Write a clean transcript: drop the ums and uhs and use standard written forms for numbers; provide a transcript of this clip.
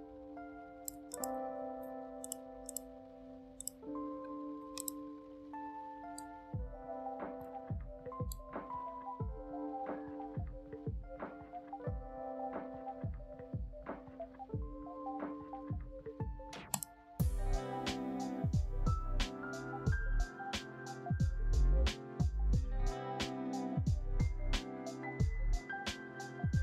(no speech)